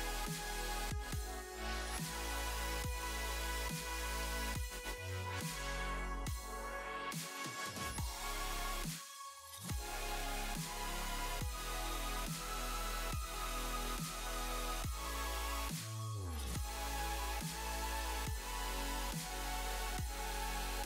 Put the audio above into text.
(no speech)